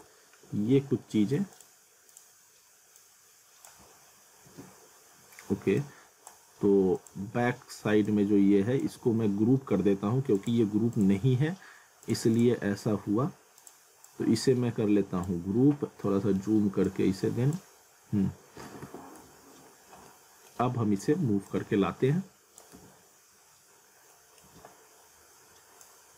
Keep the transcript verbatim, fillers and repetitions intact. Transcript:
ये कुछ चीजें ओके। तो बैक साइड में जो ये है इसको मैं ग्रुप कर देता हूं, क्योंकि ये ग्रुप नहीं है इसलिए ऐसा हुआ। तो इसे मैं कर लेता हूं ग्रुप, थोड़ा सा जूम करके इसे देन हम्म अब हम इसे मूव करके लाते हैं।